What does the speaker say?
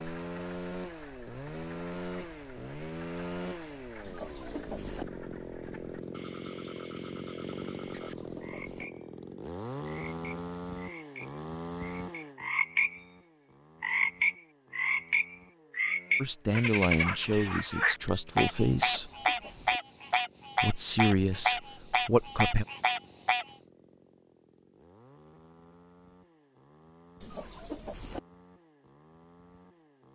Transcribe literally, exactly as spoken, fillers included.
First dandelion shows its trustful face. What serious, what carpet.